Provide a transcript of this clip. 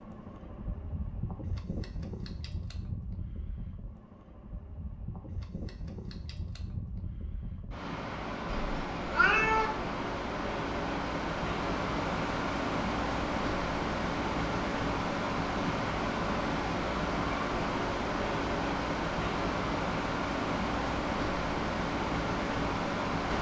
(no speech)